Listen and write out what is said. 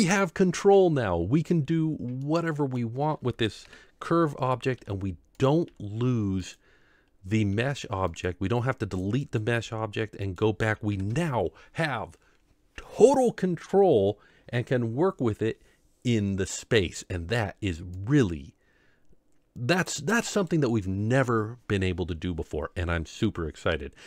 We have control now. We can do whatever we want with this curve object, and we don't lose the mesh object. We don't have to delete the mesh object and go back. We now have total control and can work with it in the space. And that is really, that's something that we've never been able to do before. And I'm super excited.